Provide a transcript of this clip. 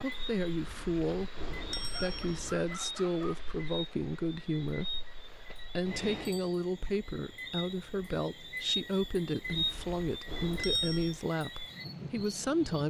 Look there, you fool, Becky said, still with provoking good humor. And taking a little paper out of her belt, she opened it and flung it into Emmy's lap. He was sometimes